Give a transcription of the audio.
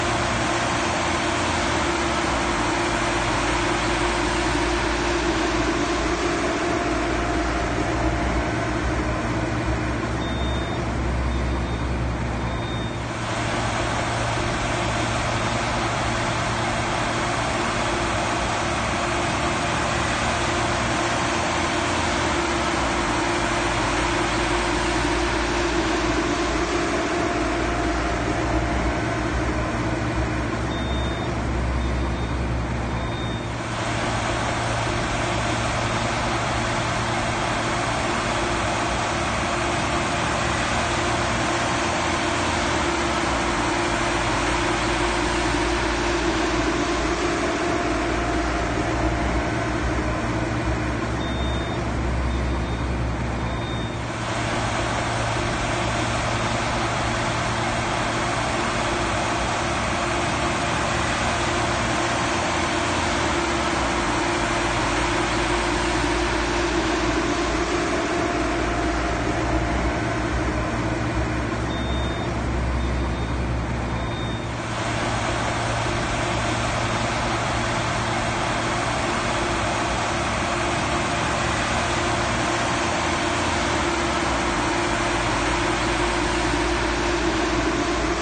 (no speech)